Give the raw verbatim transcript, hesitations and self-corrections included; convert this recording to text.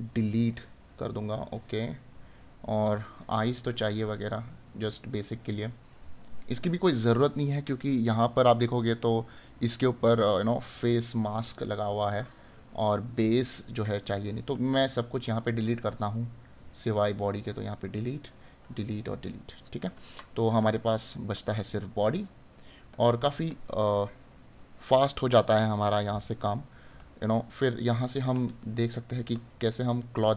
Delete कर दूंगा। Okay, और आइज़ तो चाहिए वगैरह जस्ट बेसिक के लिए, इसकी भी कोई ज़रूरत नहीं है क्योंकि यहाँ पर आप देखोगे तो इसके ऊपर यू नो फेस मास्क लगा हुआ है और बेस जो है चाहिए नहीं, तो मैं सब कुछ यहाँ पे डिलीट करता हूँ सिवाय बॉडी के। तो यहाँ पे डिलीट डिलीट और डिलीट, ठीक है। तो हमारे पास बचता है सिर्फ बॉडी और काफ़ी फास्ट हो जाता है हमारा यहाँ से काम, यू नो। फिर यहाँ से हम देख सकते हैं कि कैसे हम क्लॉथ